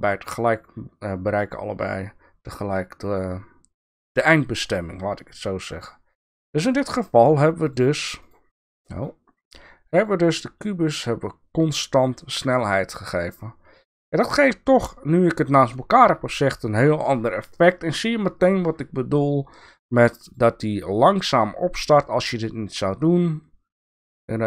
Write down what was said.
bij het gelijk bereiken allebei tegelijk de eindbestemming, laat ik het zo zeggen. Dus in dit geval hebben we dus de kubus constant snelheid gegeven. En dat geeft toch, nu ik het naast elkaar heb gezegd, een heel ander effect. En zie je meteen wat ik bedoel met dat die langzaam opstart als je dit niet zou doen. En